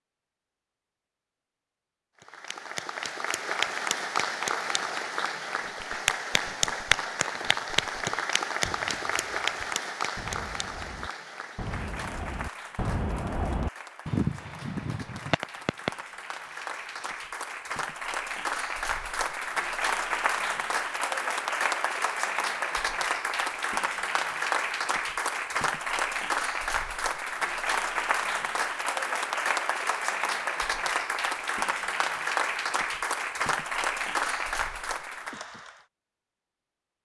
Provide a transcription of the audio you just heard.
(no speech)